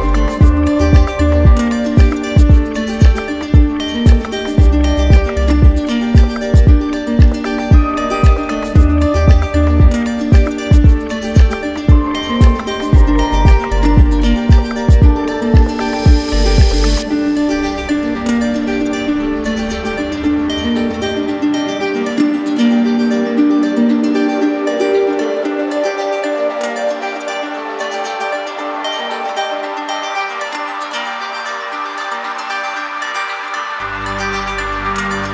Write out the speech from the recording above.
(no speech)